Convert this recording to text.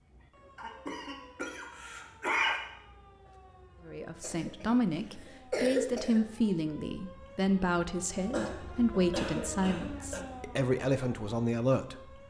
Of Saint Dominic gazed at him feelingly, then bowed his head and waited in silence. Every elephant was on the alert.